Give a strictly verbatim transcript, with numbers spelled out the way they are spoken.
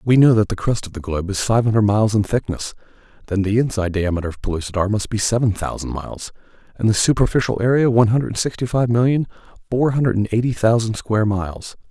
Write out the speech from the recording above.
We know that the crust of the globe is five hundred miles in thickness. Then the inside diameter of Pellucidar must be seven thousand miles, and the superficial area one hundred sixty-five million, four hundred eighty thousand square miles.